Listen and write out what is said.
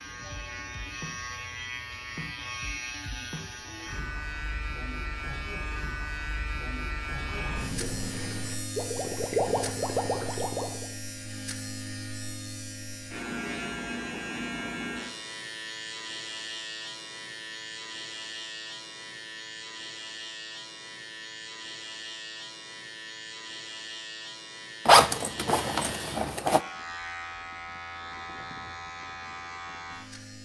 (no speech)